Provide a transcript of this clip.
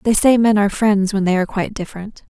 They say men are friends when they are quite different.